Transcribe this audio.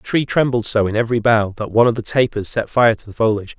tree trembled so in every bough that one of the tapers set fire to the foliage.